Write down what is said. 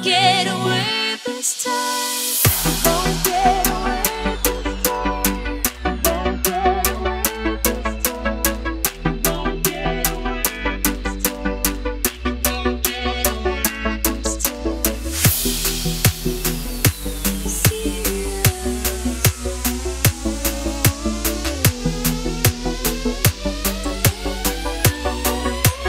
Get away this time. Don't get away this time. Don't get away this time. Don't get away this time. Don't get away this time.